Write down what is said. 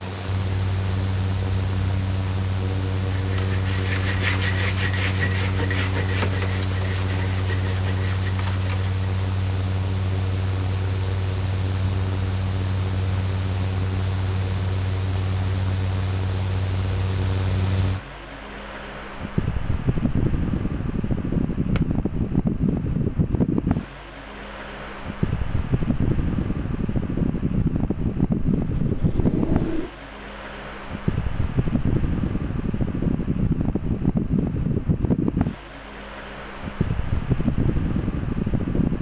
(no speech)